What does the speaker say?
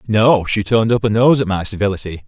No, she turned up her nose at my civility.